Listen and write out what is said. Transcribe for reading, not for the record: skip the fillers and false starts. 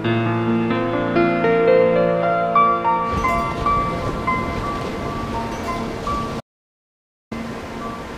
(no speech)